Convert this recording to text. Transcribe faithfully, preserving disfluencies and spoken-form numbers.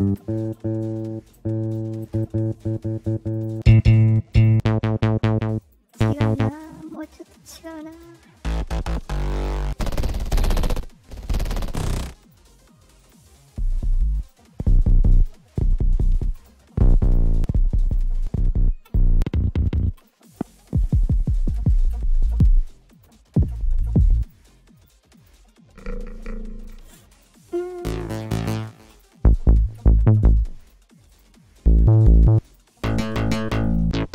もうちょっと違うな。